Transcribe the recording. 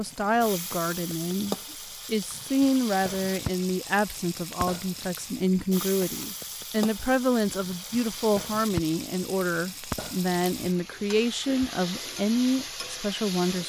style of gardening is seen rather in the absence of all defects and incongruities, and the prevalence of a beautiful harmony and order than in the creation of any special wonders